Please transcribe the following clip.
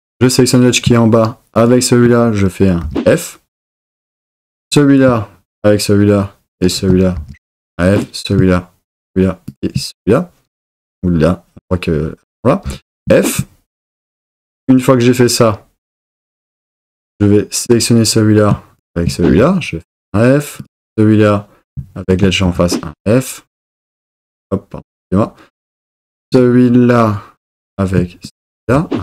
Je sélectionne l'edge qui est en bas avec celui-là, je fais un F. Celui-là avec celui-là et celui-là, un F, celui-là, celui-là et celui-là. Ou là, je crois que voilà. F. Une fois que j'ai fait ça, je vais sélectionner celui-là avec celui-là, je fais un F. Celui-là avec l'edge en face, un F. Hop, pardon, celui-là avec celui-là,